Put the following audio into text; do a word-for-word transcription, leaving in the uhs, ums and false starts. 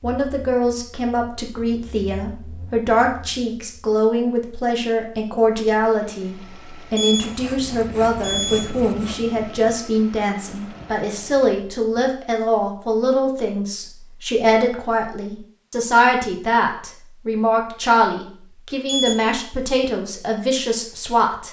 One of the girls came up to greet Thea, her dark cheeks glowing with pleasure and cordiality, and introduced her brother with whom she had just been dancing. "But it's silly to live at all for little things," she added quietly. "Society, that," remarked Charlie, giving the mashed potatoes a vicious swat.